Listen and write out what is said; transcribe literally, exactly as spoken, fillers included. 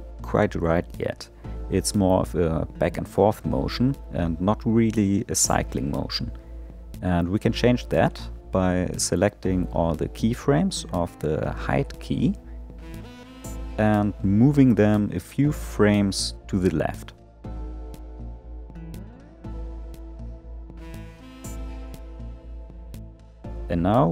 quite right yet. It's more of a back and forth motion and not really a cycling motion. And we can change that by selecting all the keyframes of the height key and moving them a few frames to the left. And now